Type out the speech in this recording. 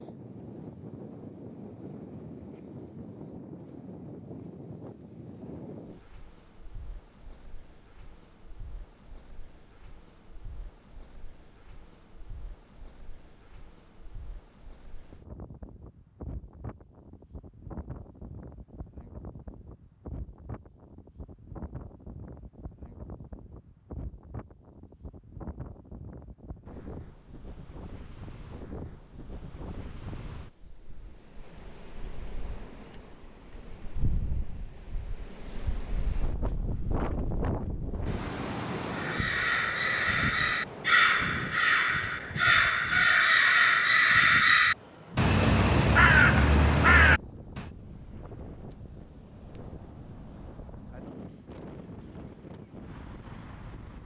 (no speech)